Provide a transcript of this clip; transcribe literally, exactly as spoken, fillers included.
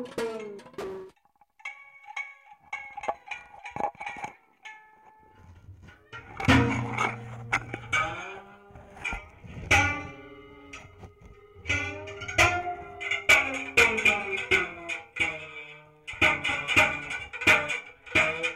(no speech)